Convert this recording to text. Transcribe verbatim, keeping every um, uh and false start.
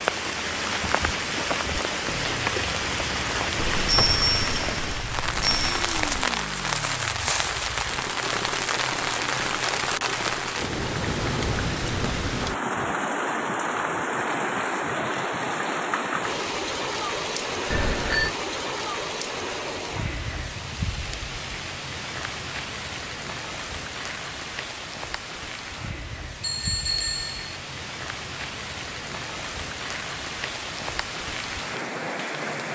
(no speech)